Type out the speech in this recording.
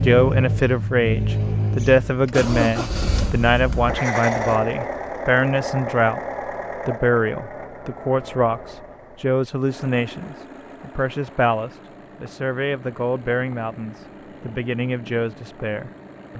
Joe in a fit of rage. The death of a good man. The night of watching by the body. Barrenness and drought. The burial. The quartz rocks. Joe's hallucinations. The precious ballast. A survey of the gold-bearing mountains. The beginning of Joe's despair.